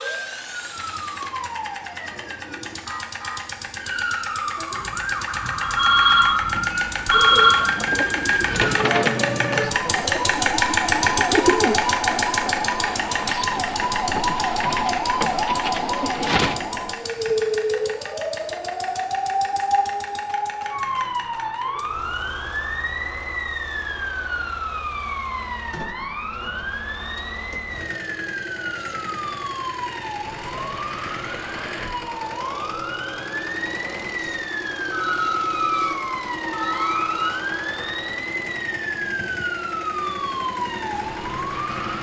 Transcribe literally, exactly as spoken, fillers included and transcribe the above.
(no speech)